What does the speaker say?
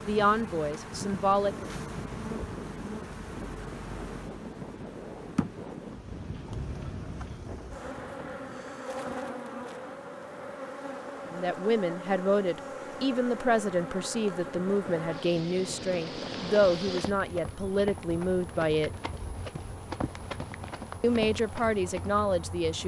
The envoys, symbolic. That women had voted. Even the president perceived that the movement had gained new strength, though he was not yet politically moved by it. Two major parties acknowledged the issue.